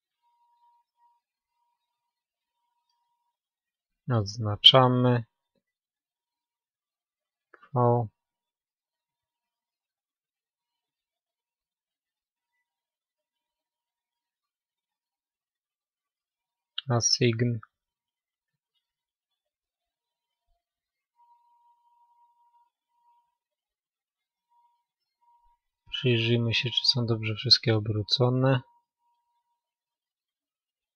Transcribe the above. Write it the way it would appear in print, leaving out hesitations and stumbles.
Odznaczamy V. Assign. Przyjrzyjmy się, czy są dobrze wszystkie obrócone.